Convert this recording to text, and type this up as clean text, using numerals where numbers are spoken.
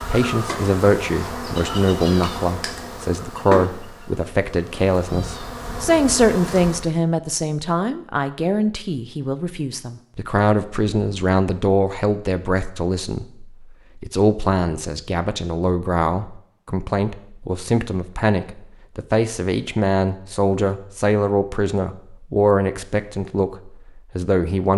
Patience is a virtue, most noble Nakla, says the crow, with affected carelessness. Saying certain things to him at the same time, I guarantee he will refuse them. The crowd of prisoners round the door held their breath to listen. It's all planned, says Gabbett in a low growl. Complaint, or symptom of panic. The face of each man, soldier, sailor or prisoner wore an expectant look, as though he wondered